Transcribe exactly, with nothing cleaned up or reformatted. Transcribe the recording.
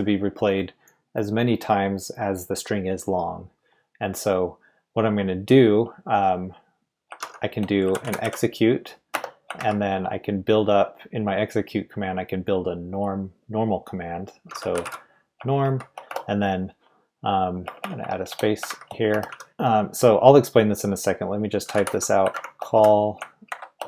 to be replayed as many times as the string is long. And so what I'm going to do, um, I can do an execute, and then I can build up, in my execute command, I can build a norm normal command. So norm, and then um, I'm going to add a space here. Um, so I'll explain this in a second. Let me just type this out. Call